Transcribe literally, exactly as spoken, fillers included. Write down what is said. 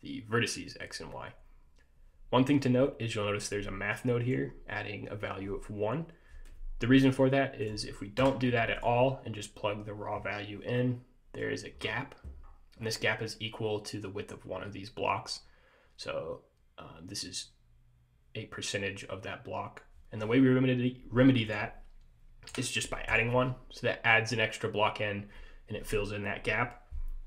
the vertices x and y. One thing to note is you'll notice there's a math node here adding a value of one. The reason for that is if we don't do that at all and just plug the raw value in, there is a gap, and this gap is equal to the width of one of these blocks. So uh, this is a percentage of that block. And the way we remedy, remedy that is just by adding one. So that adds an extra block in and it fills in that gap.